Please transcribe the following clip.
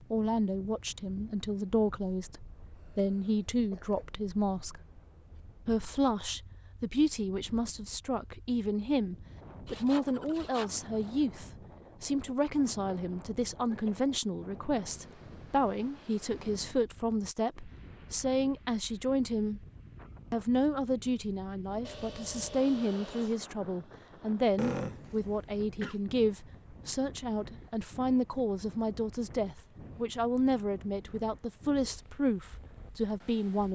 Orlando watched him until the door closed. Then he too dropped his mask. Her flush, the beauty which must have struck even him, but more than all else her youth, seemed to reconcile him to this unconventional request. Bowing, he took his foot from the step, saying as she joined him, "I have no other duty now in life but to sustain him through his trouble, and then, with what aid he can give, search out and find the cause of my daughter's death, which I will never admit without the fullest proof to have been one